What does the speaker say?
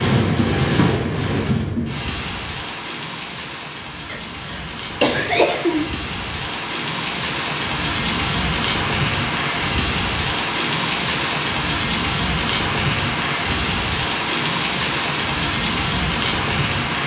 (no speech)